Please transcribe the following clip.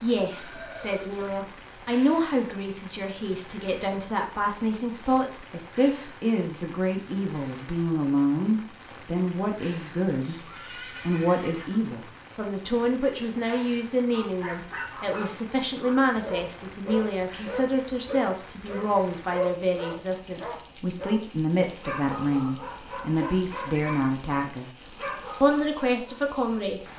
Yes, said Amelia. I know how great is your haste to get down to that fascinating spot. If this is the great evil, being alone, then what is good and what is evil? From the tone which was now used in naming them, it was sufficiently manifest that Amelia considered herself to be wronged by their very existence. We sleep in the midst of that ring, and the beasts dare not attack us. On the request of a comrade,